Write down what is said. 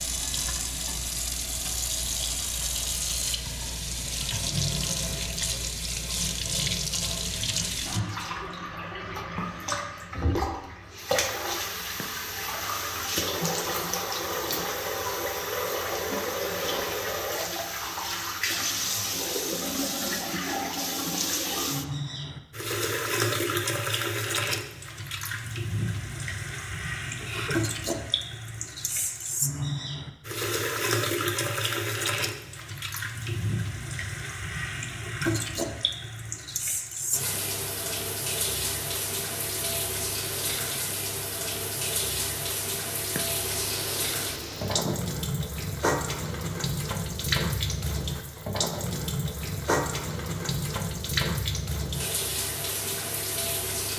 (no speech)